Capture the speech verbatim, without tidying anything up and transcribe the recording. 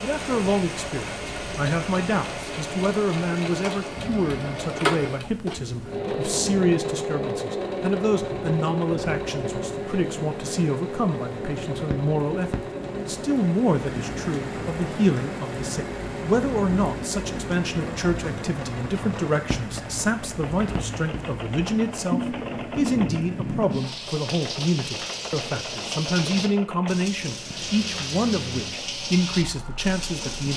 But after a long experience, I have my doubts as to whether a man was ever cured in such a way by hypnotism of serious disturbances and of those anomalous actions which the critics want to see overcome by the patient's own moral effort. Still more that is true of the healing of the sick. Whether or not such expansion of church activity in different directions saps the vital strength of religion itself is indeed a problem for the whole community. There are factors, sometimes even in combination, each one of which increases the chances that the